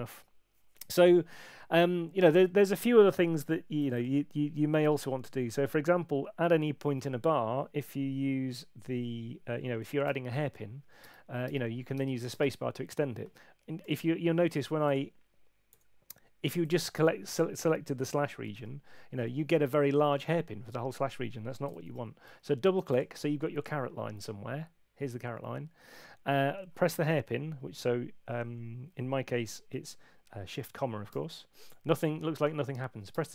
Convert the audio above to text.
So, there's a few other things that you may also want to do. So, for example, at any point in a bar, if you use the if you're adding a hairpin, you can then use the spacebar to extend it. And if you'll notice if you just selected the slash region, you get a very large hairpin for the whole slash region. That's not what you want. So double click. So you've got your caret line somewhere. Here's the caret line. Press the hairpin, in my case it's Shift comma, of course. Looks like nothing happens. Press